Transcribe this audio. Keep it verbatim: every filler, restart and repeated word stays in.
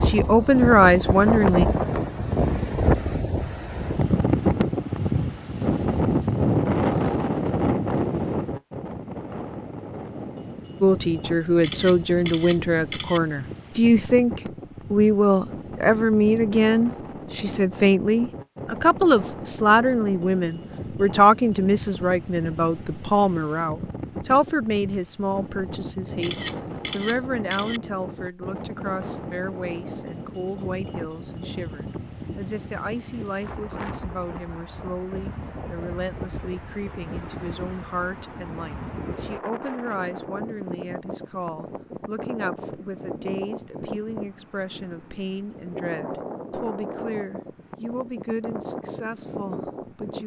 She opened her eyes wonderingly. School teacher who had sojourned a winter at the corner. "Do you think we will ever meet again?" she said faintly. A couple of slatternly women were talking to Missus Reichman about the Palmer row. Telford made his small purchases hastily. The Reverend Alan Telford looked across bare wastes and cold white hills and shivered, as if the icy lifelessness about him were slowly and relentlessly creeping into his own heart and life. She opened her eyes wonderingly at his call, looking up with a dazed, appealing expression of pain and dread. "It will be clear. You will be good and successful, but you